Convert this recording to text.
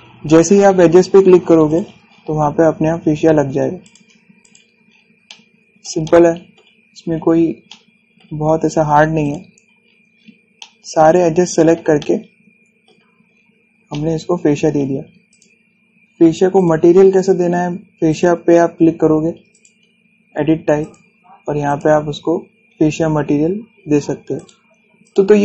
जैसे ही आप एजेस पे क्लिक करोगे तो वहाँ पे अपने आप फेशिया लग जाएगा। सिंपल है, इसमें कोई बहुत ऐसा हार्ड नहीं है। सारे एजेस सेलेक्ट करके हमने इसको फेशिया दे दिया। फेशिया को मटेरियल कैसे देना है, फेशिया पे आप क्लिक करोगे, एडिट टाइप, और यहाँ पे आप उसको फेशिया मटेरियल दे सकते हो। तो